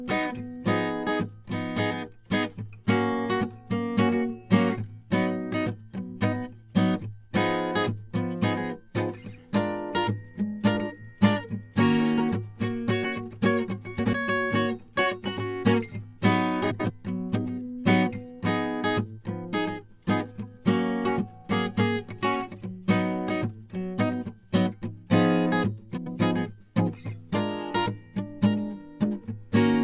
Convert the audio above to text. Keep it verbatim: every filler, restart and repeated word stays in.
(no speech)